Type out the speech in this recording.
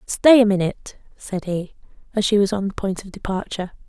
"Stay a minute," said he, as she was on the point of departure.